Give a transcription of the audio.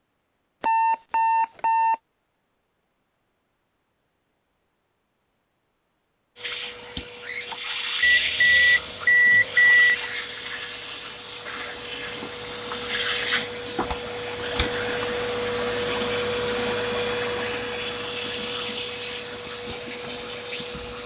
(no speech)